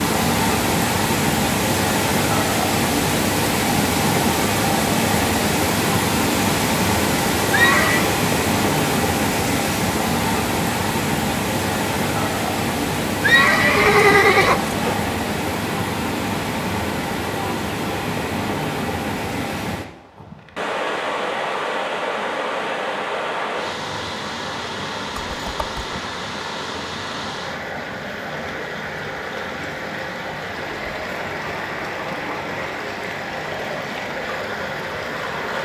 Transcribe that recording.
(no speech)